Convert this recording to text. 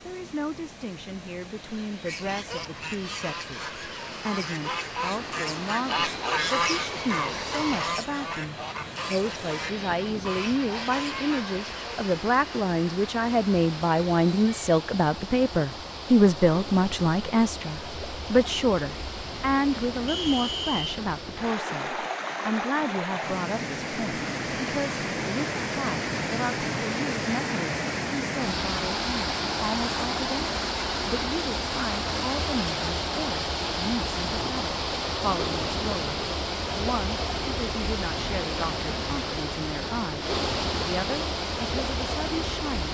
There is no distinction here between the dress of the two sexes, and against all poor novice that he should know so much about them. Those places I easily knew by the images of the black lines which I had made by winding the silk about the paper. He was built much like Estra, but shorter, and with a little more flesh about the torso. I'm glad you have brought up this point, because with the fact that our people use mechanism instead of bodily energy almost altogether, that you will find all the movements very unsympathetic. Follow me slowly. 1, because you did not share the doctor's confidence in their eyes. The other, because of a sudden shyness